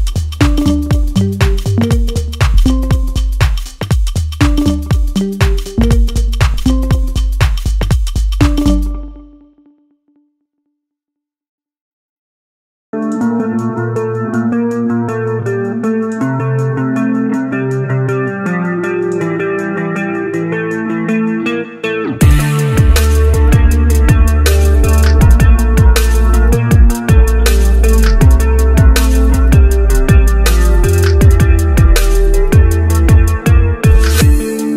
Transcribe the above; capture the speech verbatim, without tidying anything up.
(no speech)